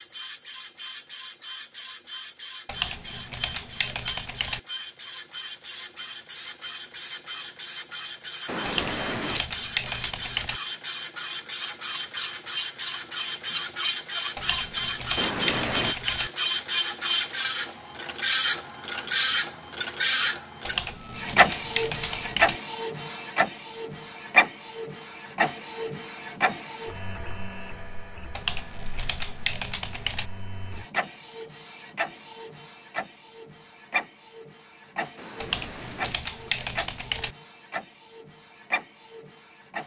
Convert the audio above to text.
(no speech)